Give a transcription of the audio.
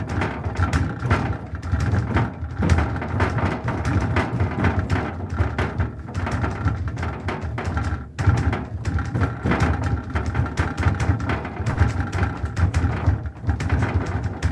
(no speech)